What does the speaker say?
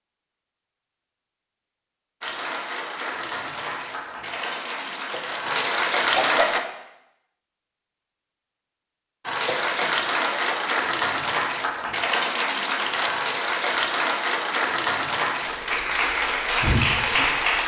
(no speech)